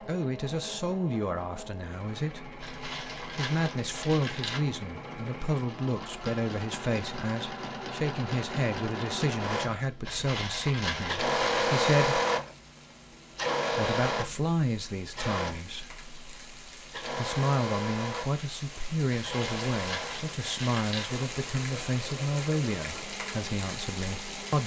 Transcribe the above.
Oh, it is a soul you are after now, is it? His madness foiled his reason, and a puzzled look spread over his face as, shaking his head with a decision which I had but seldom seen in him, he said, "What about the flies these times?" He smiled on me in quite a superior sort of way, such a smile as would have become the face of Malvolio, as he answered me, "God